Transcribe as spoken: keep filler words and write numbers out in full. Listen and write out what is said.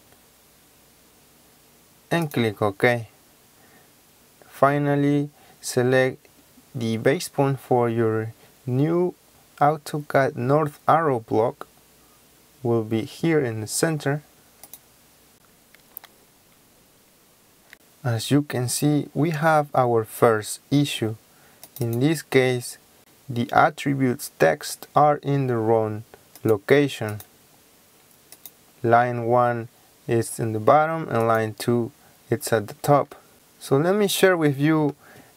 and click OK. Finally, select the base point for your new AutoCAD North Arrow block. Will be here in the center. As you can see, we have our first issue. In this case, the attributes text are in the wrong location. Line one is in the bottom and line two it's at the top. So let me share with you